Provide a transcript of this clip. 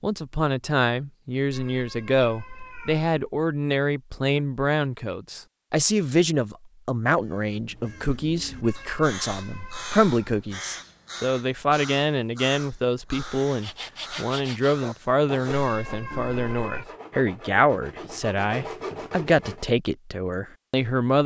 Once upon a time, years and years ago, they had ordinary plain brown coats. I see a vision of a mountain range of cookies with currants on them. Crumbly cookies. So they fought again and again with those people, and one drove them farther north and farther north. "Harry Goward," said I. "I've got to take it to her." Her mother